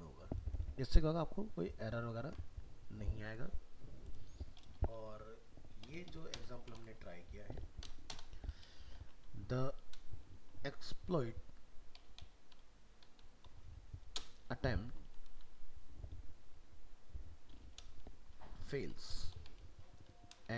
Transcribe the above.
होगा। इससे क्या होगा, आपको कोई एरर वगैरह नहीं आएगा। और ये जो एग्जांपल हमने ट्राई किया है, द एक्सप्लॉइट अटेम्प्ट fails